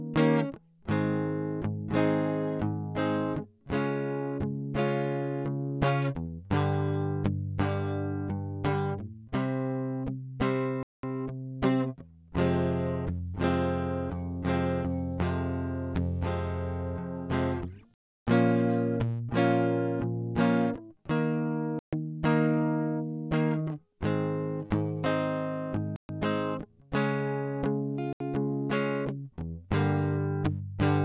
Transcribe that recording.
(no speech)